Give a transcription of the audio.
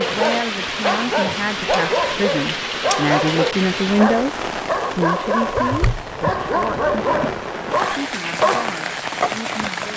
Well, the Townsend had to pass prison, and as he looked in at the window, whom should he see but poor Peter, peeping out of the barn, eating